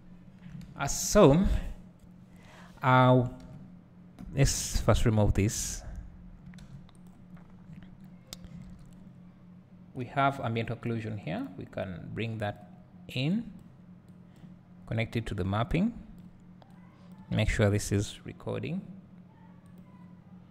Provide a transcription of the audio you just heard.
So let's first remove this. We have ambient occlusion here. We can bring that in, connect it to the mapping, make sure this is recording.